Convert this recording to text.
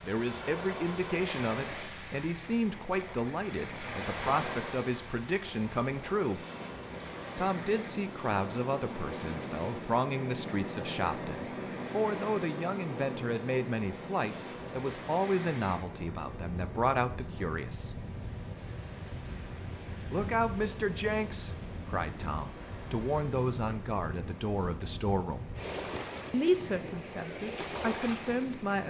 There is every indication of it, and he seemed quite delighted at the prospect of his prediction coming true. Tom did see crowds of other persons, though, thronging the streets of Shopton, for though the young inventor had made many flights, there was always a novelty about them that brought out the curious. "Look out, Mr. Jenks!" cried Tom, to warn those on guard at the door of the storeroom. In these circumstances, I confirmed my